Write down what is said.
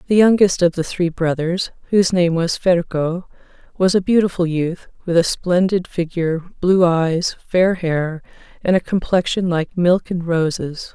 The youngest of the 3 brothers, whose name was Ferko, was a beautiful youth with a splendid figure, blue eyes, fair hair, and a complexion like milk and roses.